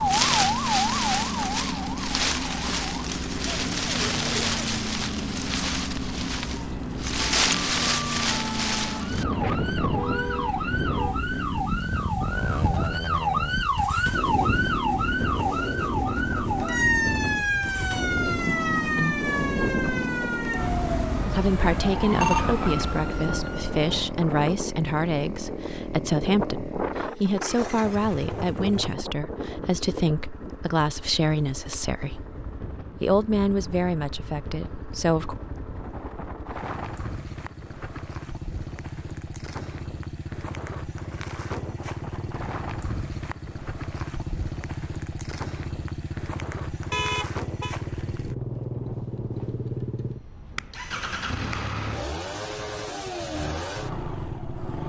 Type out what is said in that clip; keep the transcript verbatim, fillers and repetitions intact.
Having partaken of a copious breakfast with fish and rice and hard eggs at Southampton, he had so far rallied at Winchester as to think a glass of sherry necessary. The old man was very much affected, so of course